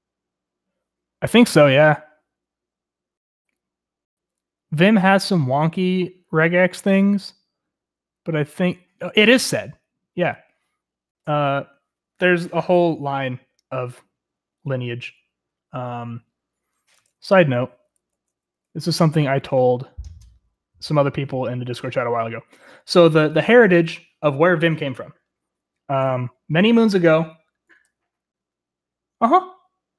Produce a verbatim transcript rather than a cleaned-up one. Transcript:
I think so, yeah. Vim has some wonky regex things, but I think it is said. Yeah. Uh, there's a whole line of lineage. Um, side note, this is something I told some other people in the Discord chat a while ago. So the, the heritage of where Vim came from. Um, many moons ago. Uh-huh.